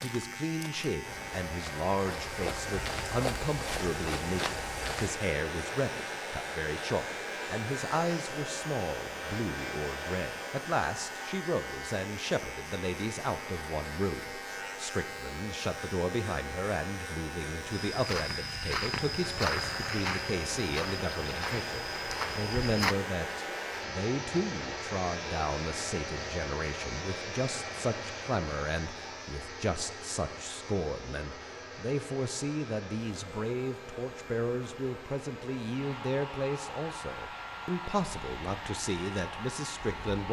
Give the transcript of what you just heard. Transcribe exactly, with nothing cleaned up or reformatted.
He was clean-shaven, and his large face looked uncomfortably naked. His hair was red, cut very short, and his eyes were small, blue or gray. At last she rose and shepherded the ladies out of one room. Strickland shut the door behind her and, moving to the other end of the table, took his place between the K C and the government official. They remember that they too trod down a sated generation with just such clamor and with just such scorn, and they foresee that these brave torchbearers will presently yield their place also. Impossible not to see that Missus Strickland